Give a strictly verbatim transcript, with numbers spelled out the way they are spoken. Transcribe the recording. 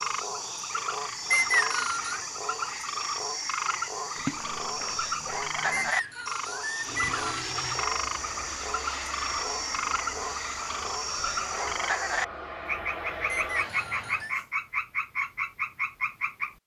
(no speech)